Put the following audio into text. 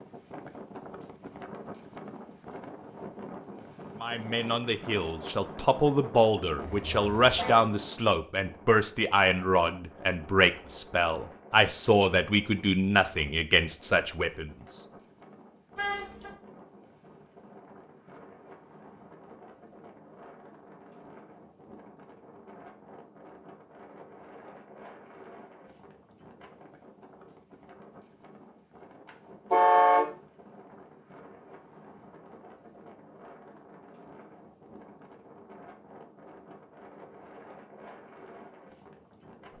My men on the hill shall topple the boulder, which shall rush down the slope and burst the iron rod and break the spell. I saw that we could do nothing against such weapons.